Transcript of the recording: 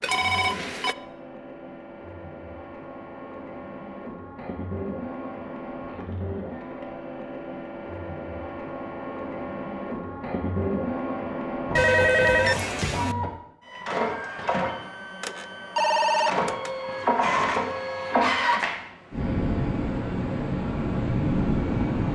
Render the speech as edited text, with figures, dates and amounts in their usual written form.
(no speech)